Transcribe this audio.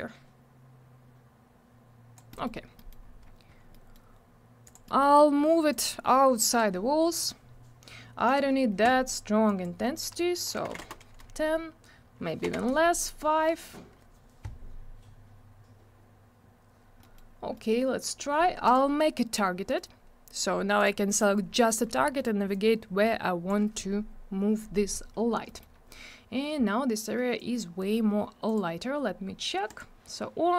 Okay. I'll move it outside the walls. I don't need that strong intensity, so 10, maybe even less, 5. Okay, let's try. I'll make it targeted. So now I can select just a target and navigate where I want to move this light. And now this area is way more lighter. Let me check. So